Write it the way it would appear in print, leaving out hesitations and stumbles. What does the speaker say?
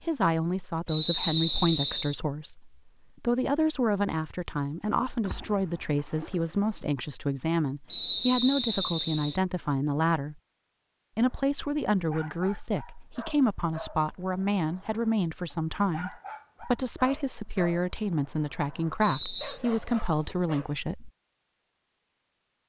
His eye only sought those of Henry Poindexter's horse. Though the others were of an after time, and often destroyed the traces he was most anxious to examine, he had no difficulty in identifying the latter. In a place where the underwood grew thick, he came upon a spot where a man had remained for some time; but despite his superior attainments in the tracking craft, he was compelled to relinquish it.